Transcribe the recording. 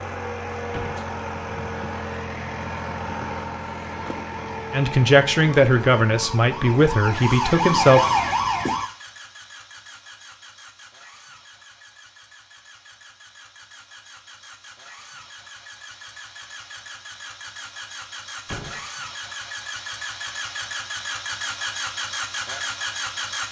And conjecturing that her governess might be with her, he betook himself